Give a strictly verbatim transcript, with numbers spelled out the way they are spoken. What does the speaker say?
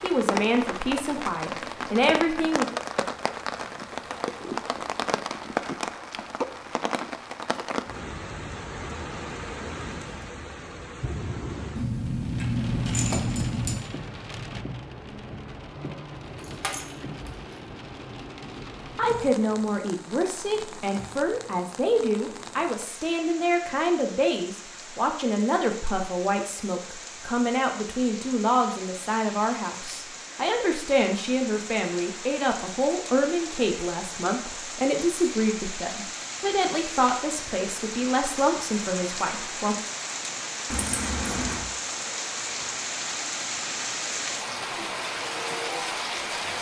He was a man for peace and quiet, and everything I could no more eat brisket and fruit as they do. I was standing there kind of dazed, watching another puff of white smoke coming out between two logs in the side of our house. I understand she and her family ate up a whole ermine cape last month, and it disagreed with them. Evidently thought this place would be less lonesome for his wife. Well,